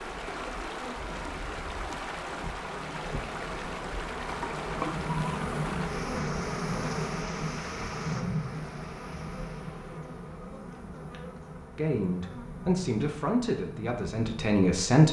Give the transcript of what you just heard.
Gained, and seemed affronted at the others entertaining a sentiment.